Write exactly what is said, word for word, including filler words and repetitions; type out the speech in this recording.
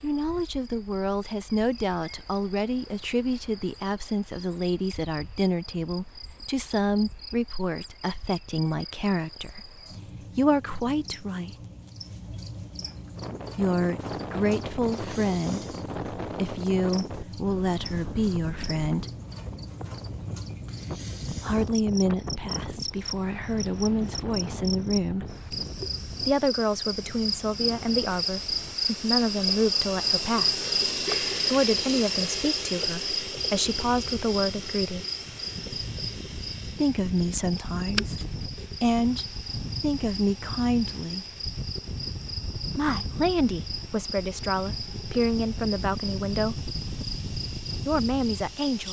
Your knowledge of the world has no doubt already attributed the absence of the ladies at our dinner table to some report affecting my character. You are quite right. Your grateful friend, if you will let her be your friend. Hardly a minute passed before I heard a woman's voice in the room. The other girls were between Sylvia and the arbor, and none of them moved to let her pass. Nor did any of them speak to her, as she paused with a word of greeting. Think of me sometimes, and think of me kindly. My landy, whispered Estralla, peering in from the balcony window. Your mammy's an angel.